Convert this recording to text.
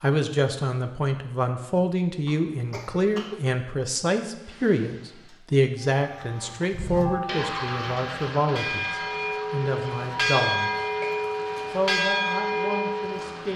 I was just on the point of unfolding to you in clear and precise periods the exact and straightforward history of our frivolities and of my dulness, so that not one should escape